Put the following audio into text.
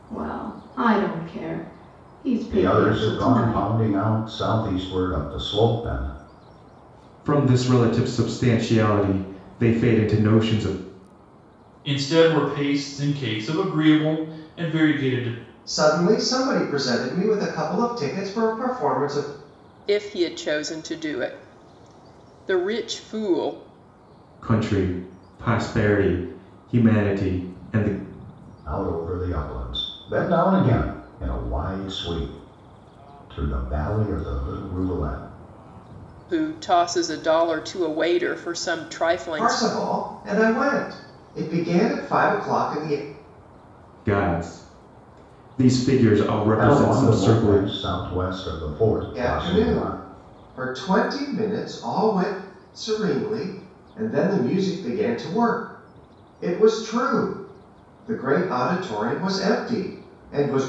Well, I don't care. He's paid. The others have gone pounding out southeastward up the slope then. From this relative substantiality, they fade into notions of... Instead were pastes and cakes of agreeable and variegated... Suddenly, somebody presented me with a couple of tickets for a performance of... If he had chosen to do it. The rich fool... Country, prosperity, humanity, and the... Out over the uplands, then down again, in a wide sweep, through the valley of the Little Roulette. Who tosses $1 to a waiter for some trifling... Parsifal, and I went. It began at 5 o'clock in the... Guys, these figures all represent some circle southwest of the fort. Afternoon. For 20 minutes, all went serenely, and then the music began to work. It was true. The great auditorium was empty, and was